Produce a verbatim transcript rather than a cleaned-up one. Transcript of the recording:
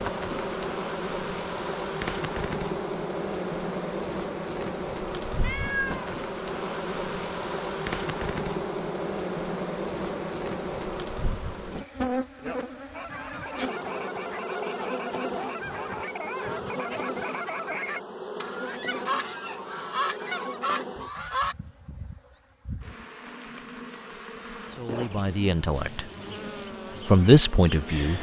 Solely by the intellect. From this point of view,